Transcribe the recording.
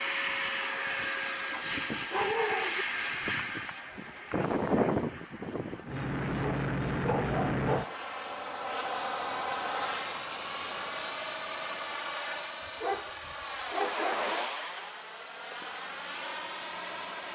(no speech)